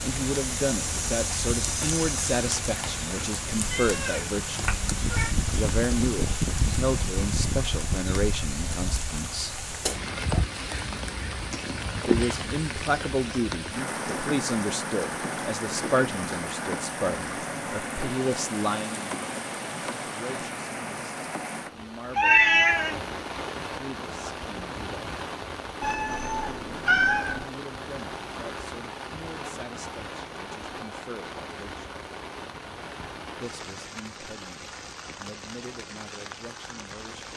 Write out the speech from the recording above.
and he would have done it with that sort of inward satisfaction which is conferred by virtue. Javert knew it, and held her in special veneration in consequence. It was implacable duty, the police understood, as the Spartans understood Sparta, a pitiless lion, marble, this was impregnable, and admitted of neither objection nor restraint.